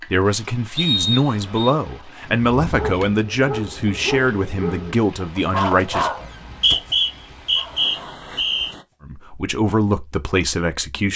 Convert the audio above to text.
There was a confused noise below, and Malefico and the judges who shared with him the guilt of the unrighteous which overlooked the place of execution